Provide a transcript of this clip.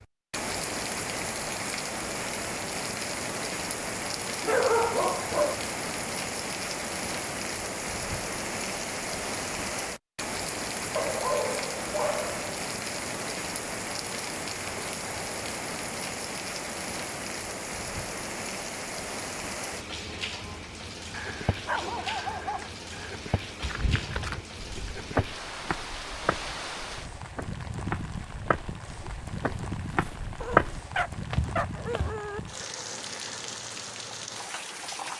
(no speech)